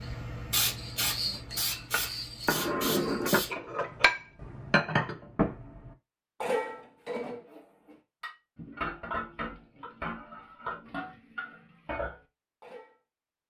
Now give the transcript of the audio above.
(no speech)